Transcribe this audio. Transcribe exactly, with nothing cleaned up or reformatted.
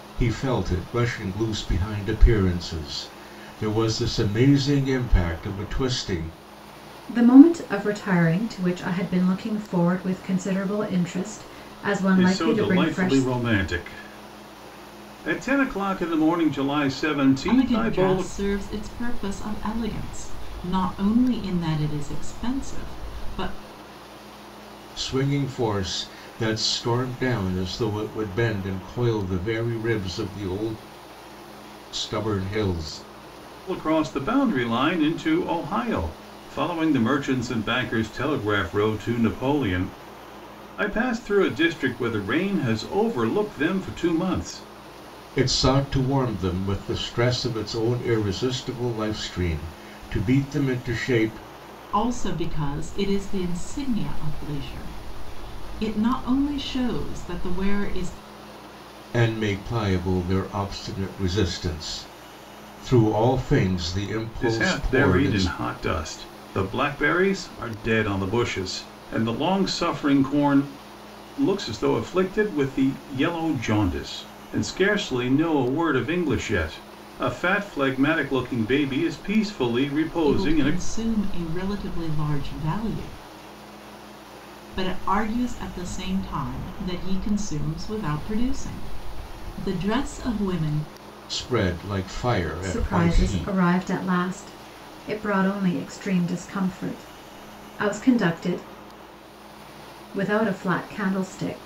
He felt it rushing loose behind appearances. There was this amazing impact of a twisting. The moment of retiring, to which I had been looking forward with considerable interest, as one likely so to bring fresh... It's so delightfully romantic. At ten o'clock in the morning, July seventeenth, Elegant dress serves its purpose of elegance, not only in that it is expensive, but... Swinging force that stormed down as though it would bend and coil the very ribs of the old stubborn hills. Across the boundary line into Ohio, following the Merchants and Bankers Telegraph Road to Napoleon. I passed through a district where the rain has overlooked them for two months. It sought to warm them with the stress of its own irresistible life stream, to beat them into shape. Also because it is the insignia of leisure. It not only shows that the wearer is... and make pliable their obstinate resistance. Through all things the impulse is half buried in hot dust. The blackberries are dead on the bushes, and the long-suffering corn looks as though afflicted with the yellow jaundice, and scarcely know a word of English yet. A fat, phlegmatic-looking baby is peacefully reposing in a... consume a relatively large value, but it argues at the same time that he consumes without producing. The dress of women spread like fire at surprises arrived at last. It brought only extreme discomfort. I was conducted, without a flat candlestick,